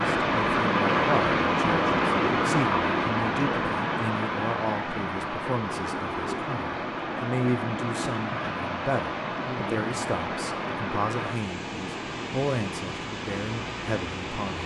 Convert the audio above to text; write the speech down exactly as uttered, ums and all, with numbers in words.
Performances of this kind. It may even do some even better, but there he stops. The composite hand whose whole ancestry bearing heavily upon him.